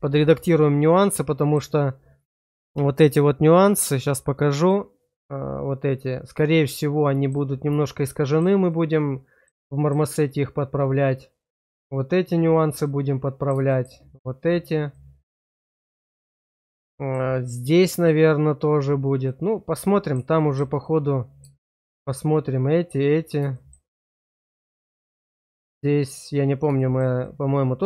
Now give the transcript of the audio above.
подредактируем нюансы, потому что вот эти вот нюансы, сейчас покажу, вот эти, скорее всего, они будут немножко искажены, мы будем в Marmoset их подправлять. Вот эти нюансы будем подправлять, вот эти. Здесь, наверное, тоже будет. Ну, посмотрим, там уже по ходу посмотрим эти. Здесь, я не помню, мы, по-моему,